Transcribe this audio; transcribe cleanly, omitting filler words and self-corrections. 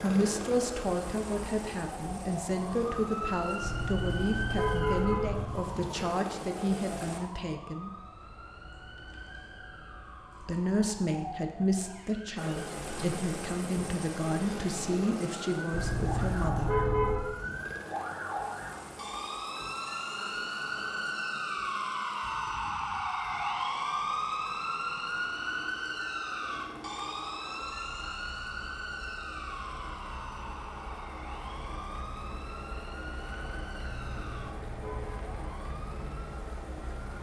Her mistress told her what had happened and sent her to the palace to relieve Captain Bennydeck of the charge that he had undertaken. The nursemaid had missed the child and had come into the garden to see if she was with her mother.